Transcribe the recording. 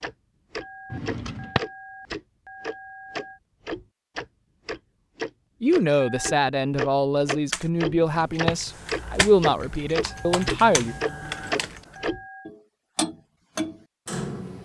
You know the sad end of all Leslie's connubial happiness. I will not repeat it. I will entirely...